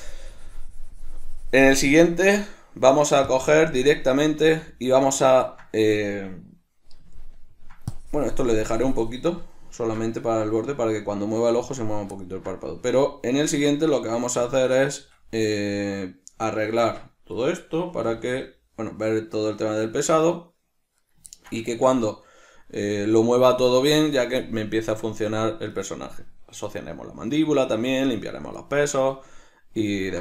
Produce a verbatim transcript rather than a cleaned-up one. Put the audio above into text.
En el siguiente vamos a coger directamente y vamos a... Eh... Bueno, esto le dejaré un poquito, solamente para el borde, para que cuando mueva el ojo se mueva un poquito el párpado. Pero en el siguiente lo que vamos a hacer es eh, arreglar todo esto para que, bueno, ver todo el tema del pesado y que cuando eh, lo mueva todo bien, ya que me empiece a funcionar el personaje. Asociaremos la mandíbula también, limpiaremos los pesos y demás.